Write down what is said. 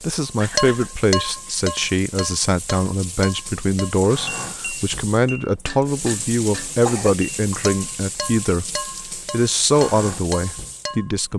"This is my favorite place," said she as I sat down on a bench between the doors, which commanded a tolerable view of everybody entering at either. "It is so out of the way." He discovered